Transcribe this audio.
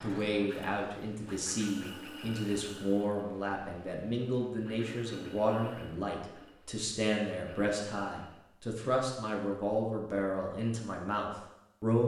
to wade out into the sea, into this warm lapping that mingled the natures of water and light, to stand there breast high, to thrust my revolver barrel into my mouth,